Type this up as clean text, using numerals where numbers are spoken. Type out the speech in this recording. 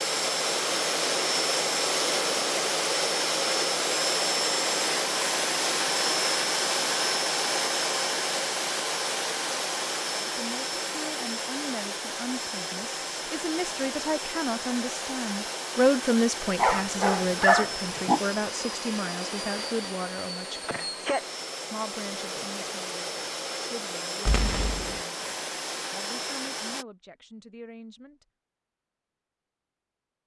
Is a mystery that I cannot understand. Road from this point passes over a desert country for about 60 miles without good water or much grass. Small branches in this river. Have we no objection to the arrangement?